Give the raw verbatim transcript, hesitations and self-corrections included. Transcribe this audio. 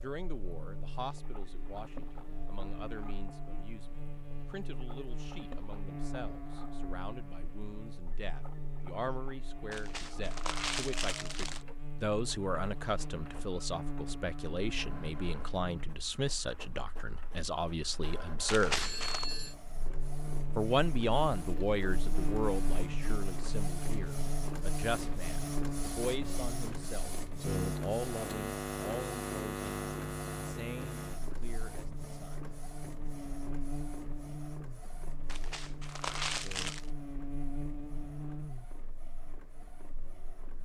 During the war, the hospitals at Washington, among other means of amusement, printed a little sheet among themselves, surrounded by wounds and death, the Armory Square Gazette, to which I contributed. Those who are unaccustomed to philosophical speculation may be inclined to dismiss such a doctrine as obviously absurd. For one beyond the warriors of the world lies surely similar here, a just man, poised on himself, so all loving, all enclosing, sane, and clear as the sun.